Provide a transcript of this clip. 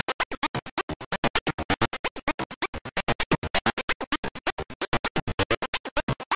(no speech)